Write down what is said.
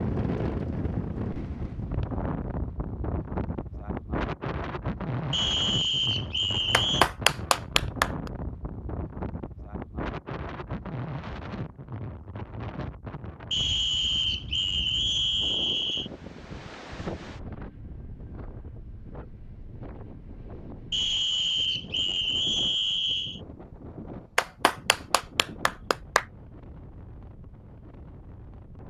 (no speech)